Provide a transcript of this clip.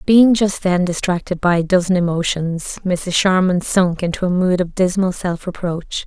Being just then distracted by a dozen emotions, Mrs. Sharman sunk into a mood of dismal self-reproach.